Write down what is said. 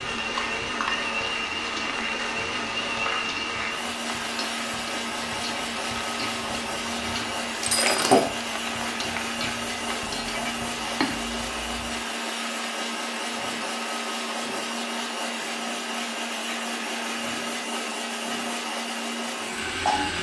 (no speech)